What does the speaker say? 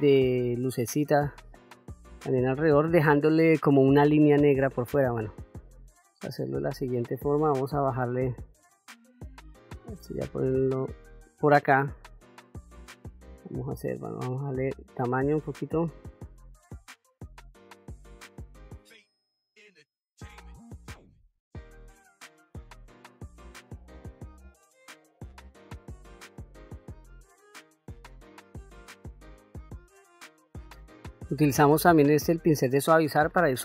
de lucecita también alrededor, dejándole como una línea negra por fuera. Bueno, vamos a hacerlo de la siguiente forma. Vamos a bajarle, ya ponerlo por acá. Vamos a hacer, bueno, vamos a darle tamaño un poquito. Utilizamos también el pincel de suavizar para ir